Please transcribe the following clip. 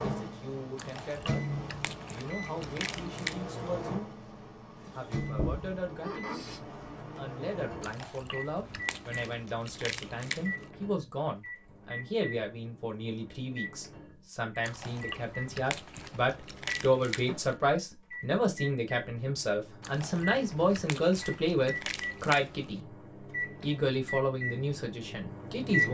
Is it you who tempted her? Do you know how greatly she feels towards you? Have you forgotten her gratitude? And led her blindfold to love? When I went downstairs to thank him, he was gone. And here we have been for nearly 3 weeks, sometimes seeing the captain's yacht, but, to our great surprise, never seeing the captain himself, and some nice boys and girls to play with, cried Kitty, eagerly following the new suggestion. Kitty's